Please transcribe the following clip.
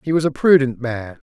He was a prudent man,